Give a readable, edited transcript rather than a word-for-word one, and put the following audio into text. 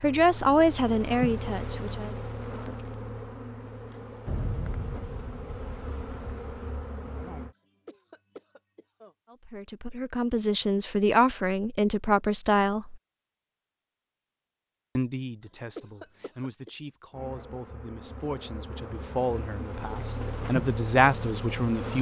Her dress always had an airy touch, which I liked looking at. Help her to put her compositions for the offering into proper style. Indeed detestable, and was the chief cause both of the misfortunes which had befallen her in the past, and of the disasters which were in the future.